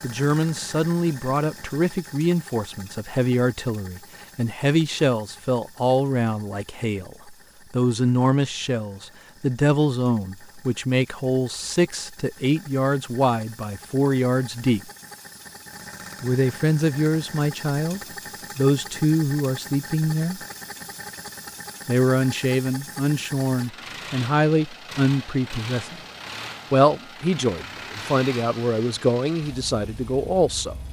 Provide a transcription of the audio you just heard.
The Germans suddenly brought up terrific reinforcements of heavy artillery, and heavy shells fell all round like hail. Those enormous shells, the Devil's Own, which make holes 6 to 8 yards wide by 4 yards deep. Were they friends of yours, my child? Those two who are sleeping there? They were unshaven, unshorn, and highly unprepossessing. Well, he joined me. Finding out where I was going, he decided to go also.